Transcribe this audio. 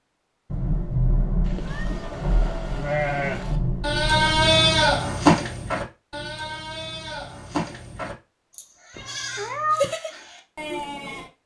(no speech)